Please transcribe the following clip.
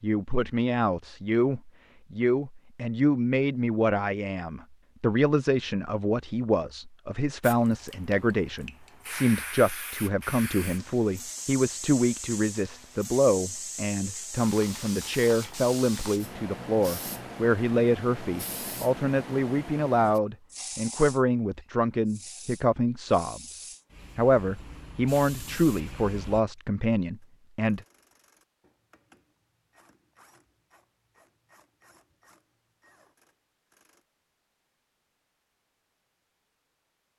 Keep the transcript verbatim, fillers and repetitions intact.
You put me out, you, you, and you made me what I am. The realization of what he was, of his foulness and degradation, seemed just to have come to him fully. He was too weak to resist the blow, and, tumbling from the chair, fell limply to the floor, where he lay at her feet, alternately weeping aloud and quivering with drunken, hiccoughing sobs. However, he mourned truly for his lost companion, and